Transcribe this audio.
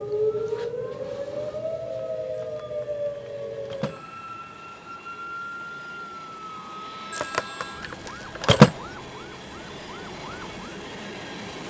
(no speech)